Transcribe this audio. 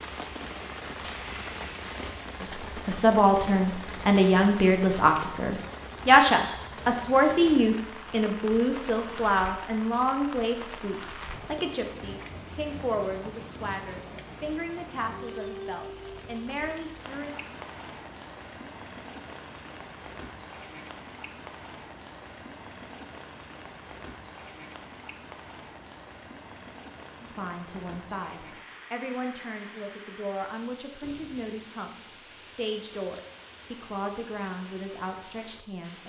a subaltern, and a young beardless officer. Yasha, a swarthy youth in a blue silk blouse and long glazed boots, like a gypsy, came forward with a swagger, fingering the tassels of his belt, and merrily screwing. Fine to one side. Everyone turned to look at the door on which a printed notice hung. Stage door. He clawed the ground with his outstretched hands